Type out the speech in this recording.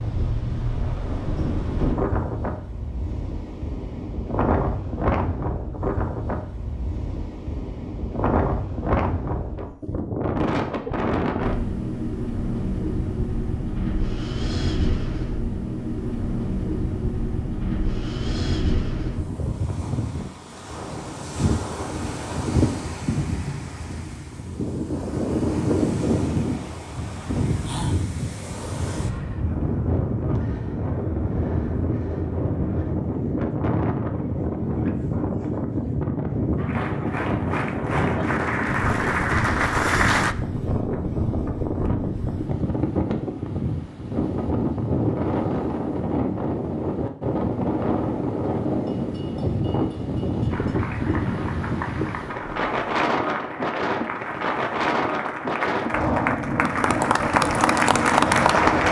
(no speech)